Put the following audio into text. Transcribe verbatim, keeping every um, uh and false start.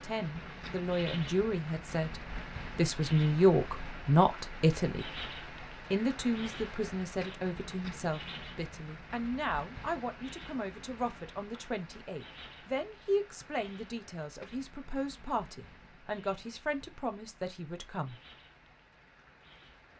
ten, the lawyer and jury had said. This was New York, not Italy. In the Tombs, the prisoner said it over to himself bitterly. And now I want you to come over to Rofford on the twenty-eighth. Then he explained the details of his proposed party and got his friend to promise that he would come.